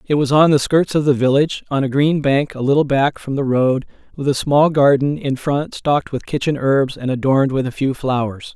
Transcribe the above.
It was on the skirts of the village, on a green bank a little back from the road, with a small garden in front stocked with kitchen herbs and adorned with a few flowers.